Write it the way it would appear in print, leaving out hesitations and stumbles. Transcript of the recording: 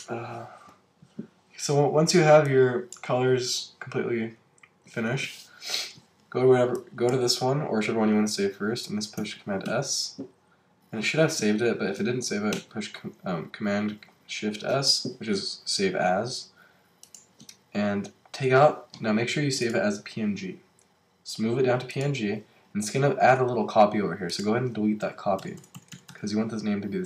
So once you have your colors completely finished, go to this one, or whichever one you want to save first, and just push Command S. And it should have saved it, but if it didn't save it, push Command Shift S, which is save as, and take out. Now make sure you save it as a PNG. So move it down to PNG, and it's going to add a little copy over here. So go ahead and delete that copy, because you want this name to be the